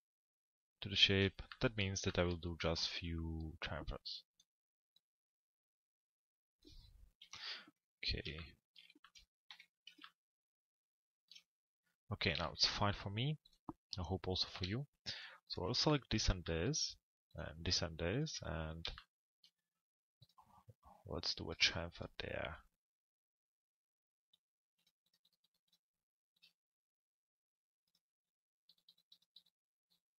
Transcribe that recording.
to the shape. That means that I will do just few chamfers. Okay, now it's fine for me. I hope also for you. So I'll select this and this, and this and this, and let's do a chamfer there.